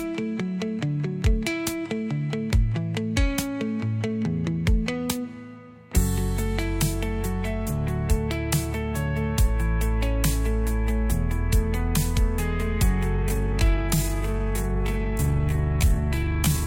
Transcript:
(no speech)